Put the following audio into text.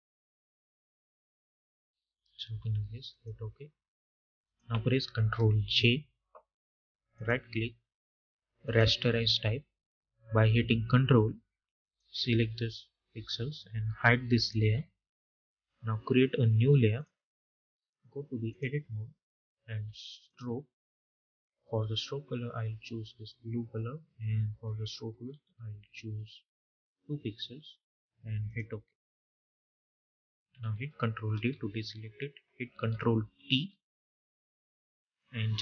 Something like this. Hit OK. Now press Ctrl J. Right click, rasterize type. By hitting Ctrl, select this pixels and hide this layer. Now create a new layer. Go to the edit mode and stroke. For the stroke color, I'll choose this blue color, and for the stroke width, I'll choose 2 pixels and hit OK. Now hit Ctrl D to deselect it. Hit Ctrl T and